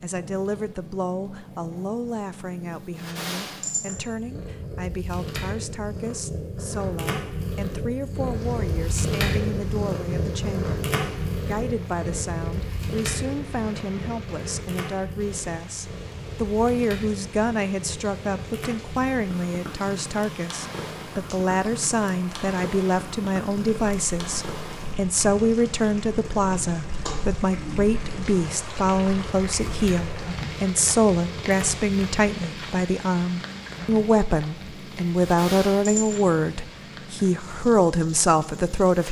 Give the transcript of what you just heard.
As I delivered the blow, a low laugh rang out behind me, and turning, I beheld Aristarchus, Sola, and 3 or 4 warriors standing in the doorway of the chamber. Guided by the sound, we soon found him helpless in a dark recess. The warrior whose gun I had struck up looked inquiringly at Aristarchus, but the latter signed that I be left to my own devices, and so we returned to the plaza, with my great beast following close at heel, and Sola grasping me tightly by the arm. A weapon, and without uttering a word, he hurled himself at the throat of